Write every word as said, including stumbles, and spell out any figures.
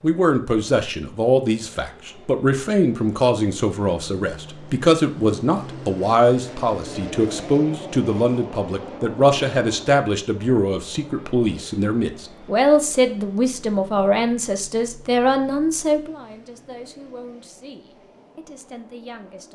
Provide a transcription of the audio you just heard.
We were in possession of all these facts, but refrained from causing Sovarov's arrest, because it was not a wise policy to expose to the London public that Russia had established a bureau of secret police in their midst. Well said the wisdom of our ancestors, there are none so blind as those who won't see. It is then the youngest